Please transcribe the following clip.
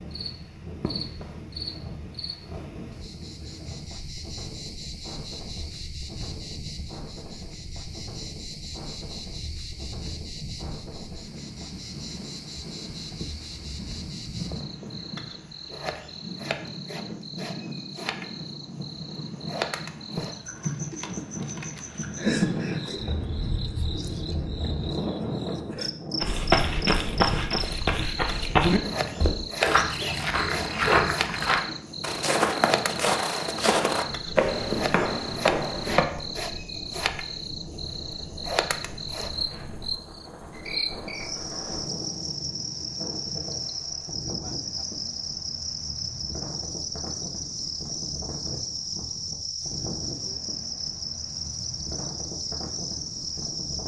(no speech)